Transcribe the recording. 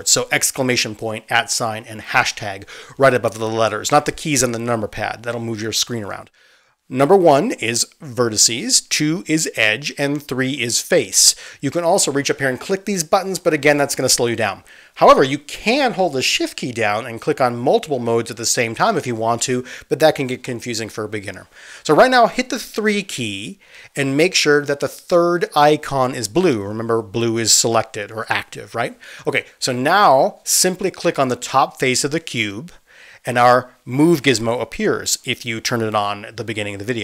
So exclamation point, @ and hashtag right above the letters, not the keys on the number pad. That'll move your screen around. Number 1 is vertices, 2 is edge, and 3 is face. You can also reach up here and click these buttons, but again, that's going to slow you down. However, you can hold the shift key down and click on multiple modes at the same time if you want to, but that can get confusing for a beginner. So right now, hit the 3 key and make sure that the third icon is blue. Remember, blue is selected or active, right? Okay, so now simply click on the top face of the cube and our move gizmo appears if you turn it on at the beginning of the video.